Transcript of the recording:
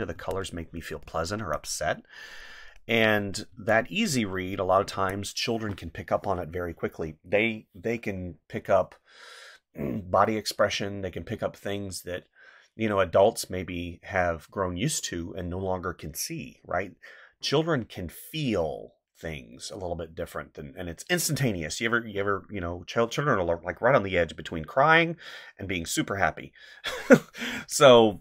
the colors make me feel pleasant or upset. And that easy read, a lot of times children can pick up on it very quickly. They can pick up body expression. They can pick up things that, you know, adults maybe have grown used to and no longer can see, right? Children can feel things a little bit different and it's instantaneous. You ever, you know, children are like right on the edge between crying and being super happy. So